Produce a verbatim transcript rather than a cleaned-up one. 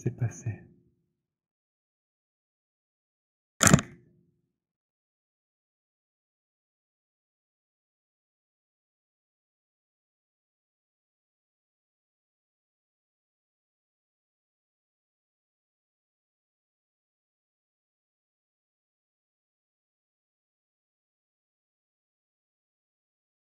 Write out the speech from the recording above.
s'est passé.